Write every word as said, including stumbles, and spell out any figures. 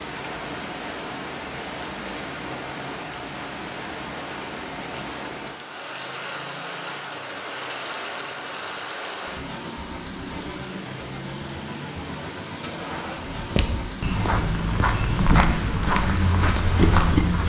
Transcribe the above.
(no speech)